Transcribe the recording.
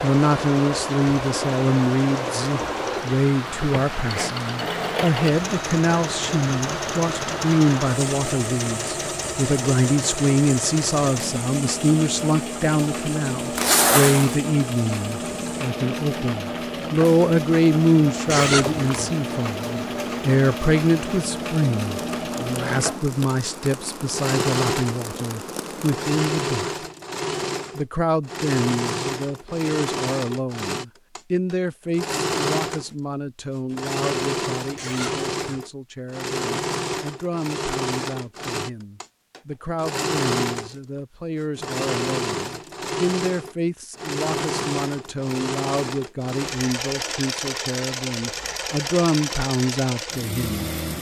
Monotonously the solemn reeds waved to our passing. Ahead the canal shimmered, washed green by the water weeds. With a grinding swing and seesaw of sound, the steamer slunk down the canal, gray the evening like an opal. Lo, a gray moon shrouded in sea foam, air pregnant with spring, the rasp of my steps beside the lapping water within the boat. The crowd thins, the players are alone. In their faith's raucous monotone, loud with body angel, tinsel cherubim, a drum pounds out for him. The crowd thins, the players are alone. In their faith's raucous monotone, loud with gaudy angel, tinsel cherubim, a drum pounds out for him.